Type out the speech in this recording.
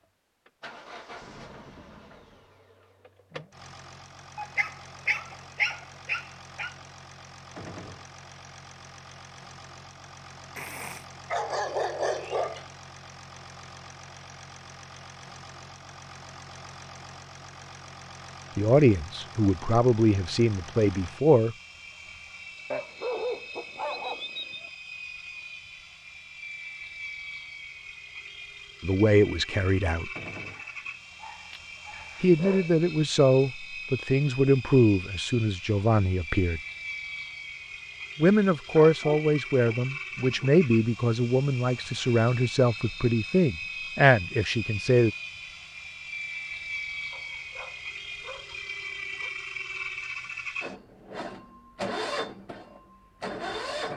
The audience, who would probably have seen the play before, the way it was carried out. He admitted that it was so, but things would improve as soon as Giovanni appeared. Women, of course, always wear them, which may be because a woman likes to surround herself with pretty things. And if she can say that